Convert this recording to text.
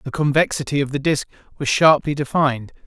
The convexity of the disk was sharply defined,